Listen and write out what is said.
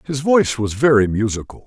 His voice was very musical.